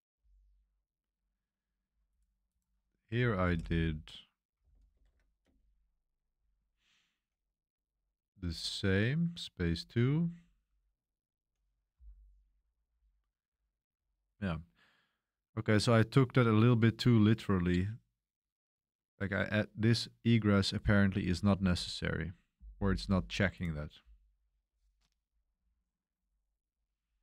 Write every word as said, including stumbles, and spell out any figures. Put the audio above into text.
Here I did the same, space two. Yeah. Okay, so I took that a little bit too literally. Like I add this egress apparently is not necessary, or it's not checking that.